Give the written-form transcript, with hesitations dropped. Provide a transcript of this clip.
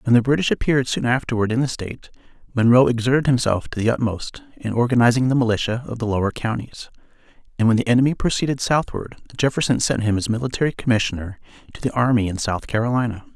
When the British appeared soon afterward in the state, Monroe exerted himself to the utmost in organizing the militia of the lower counties. And when the enemy proceeded southward, Jefferson sent him as military commissioner to the army in South Carolina.